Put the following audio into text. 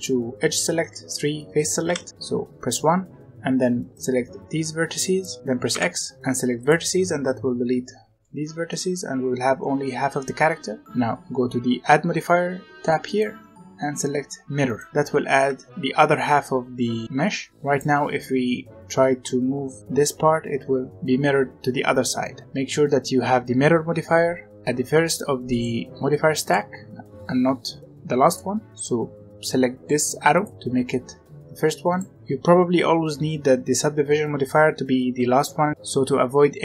to edge select 3 face select. So press 1 and then select these vertices, then press X and select vertices, and that will delete these vertices and we will have only half of the character. Now go to the add modifier tab here and select mirror. That will add the other half of the mesh. Right now if we try to move this part, it will be mirrored to the other side. Make sure that you have the mirror modifier at the first of the modifier stack and not the last one. So select this arrow to make it the first one. You probably always need the subdivision modifier to be the last one, so to avoid